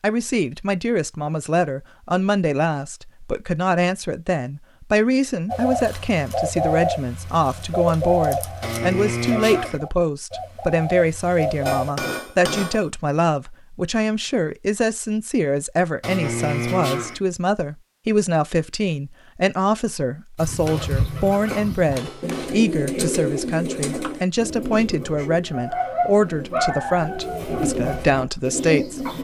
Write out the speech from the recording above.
I received my dearest mamma's letter on Monday last, but could not answer it then, by reason I was at camp to see the regiments off to go on board, and was too late for the post. But am very sorry, dear mamma, that you doubt my love, which I am sure is as sincere as ever any son's was to his mother. He was now 15, an officer, a soldier, born and bred, eager to serve his country, and just appointed to a regiment, ordered to the front, was down to the States,